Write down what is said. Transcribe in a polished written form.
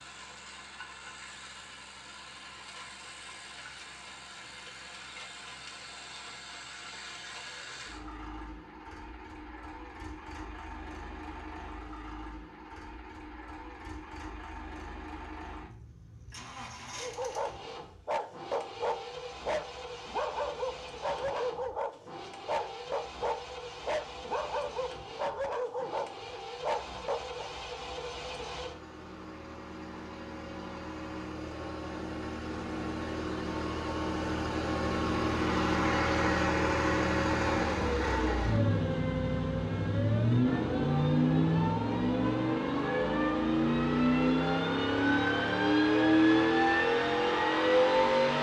(no speech)